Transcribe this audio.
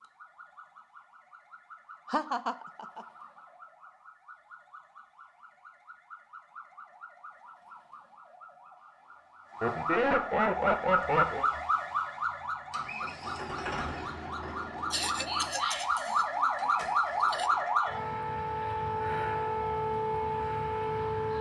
(no speech)